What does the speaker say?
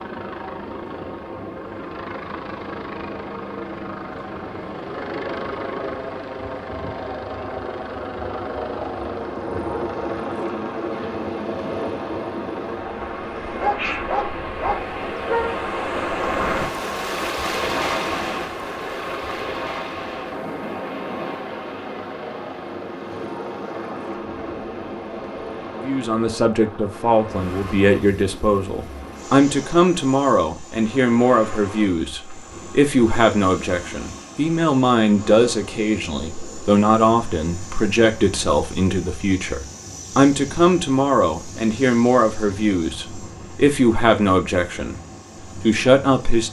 Views on the subject of Falkland will be at your disposal. I'm to come tomorrow and hear more of her views, if you have no objection. Female mind does occasionally, though not often, project itself into the future. I'm to come tomorrow and hear more of her views, if you have no objection. To shut up his